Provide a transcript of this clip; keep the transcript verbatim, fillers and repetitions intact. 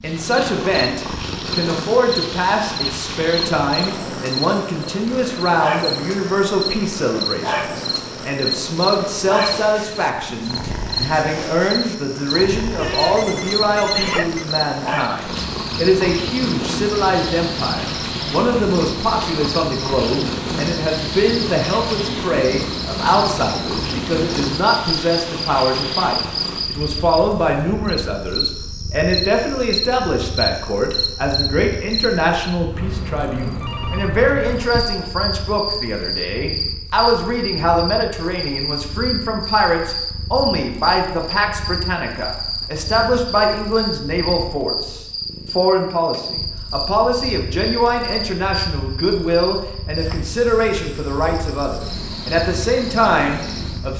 In such event, can afford to pass its spare time in one continuous round of universal peace celebrations, and of smug self-satisfaction in having earned the derision of all the virile peoples of mankind. It is a huge civilized empire, one of the most populous on the globe, and it has been the helpless prey of outsiders because it does not possess the power to fight. It was followed by numerous others, and it definitely established that court as the great international peace tribunal. In a very interesting French book the other day, I was reading how the Mediterranean was freed from pirates only by the Pax Britannica, established by England's naval force. Foreign policy, a policy of genuine international goodwill and of consideration for the rights of others, and at the same time of